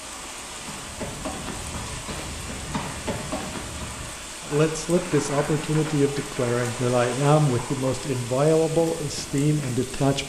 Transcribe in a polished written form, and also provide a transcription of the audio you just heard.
Let's let this opportunity of declaring that I am with the most inviolable esteem and detachment